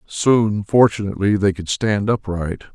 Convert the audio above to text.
Soon, fortunately, they could stand upright.